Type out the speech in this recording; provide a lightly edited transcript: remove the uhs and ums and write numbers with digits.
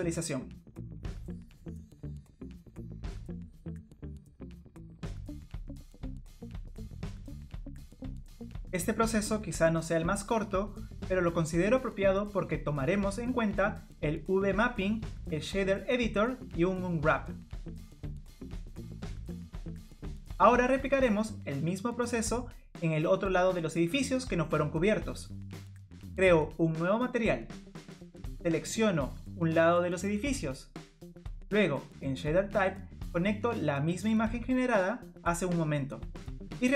Visualización. Este proceso quizá no sea el más corto, pero lo considero apropiado porque tomaremos en cuenta el V-Mapping, el Shader Editor y un Unwrap. Ahora replicaremos el mismo proceso en el otro lado de los edificios que no fueron cubiertos. Creo un nuevo material, selecciono un lado de los edificios, luego en Shader Type conecto la misma imagen generada hace un momento.